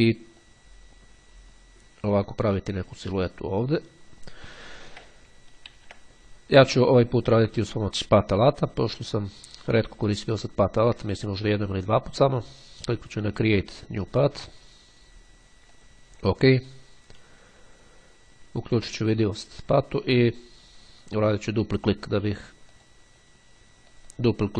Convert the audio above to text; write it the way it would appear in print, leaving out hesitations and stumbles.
i ovako praviti neku siluetu ovdje. Ja ću ovaj put raditi uz pomoć pat alata, pošto sam retko koristio sad pat alat, mislim možda jednom ili dva put samo. Kliknut ću na Create New Path. Ok. Uključit ću vidljivost patu i uradit ću dupli klik da bih